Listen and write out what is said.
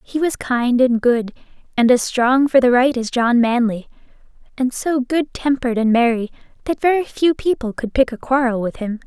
He was kind and good, and as strong for the right as John Manly, and so good-tempered and merry that very few people could pick a quarrel with him.